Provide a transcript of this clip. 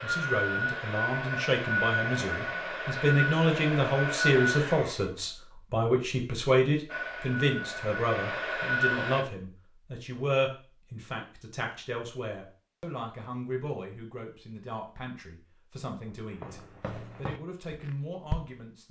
Mrs. Rowland, alarmed and shaken by her misery, has been acknowledging the whole series of falsehoods by which she convinced her brother that he did not love him, that you were, in fact, attached elsewhere. Like a hungry boy who gropes in the dark pantry for something to eat. But it would have taken more arguments